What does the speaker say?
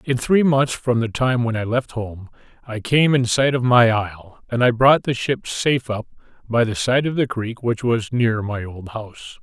In 3 months from the time when I left home, I came in sight of my isle, and I brought the ship safe up by the side of the creek which was near my old house.